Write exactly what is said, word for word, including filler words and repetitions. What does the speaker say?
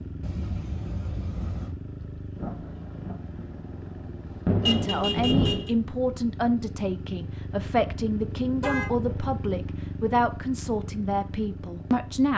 on any important undertaking affecting the kingdom or the public without consulting their people. Much now